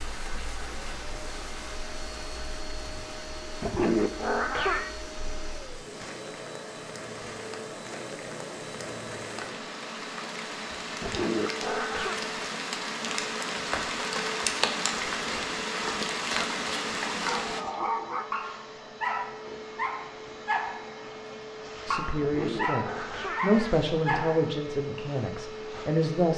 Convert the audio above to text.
Superior strength, no special intelligence and mechanics, and is thus